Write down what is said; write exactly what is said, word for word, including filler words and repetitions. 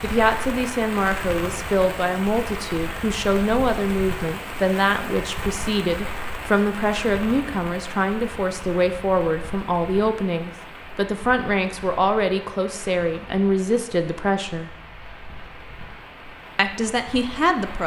The Piazza di San Marco was filled by a multitude who showed no other movement than that which proceeded from the pressure of newcomers trying to force their way forward from all the openings. But the front ranks were already close serried and resisted the pressure. Act as that he had the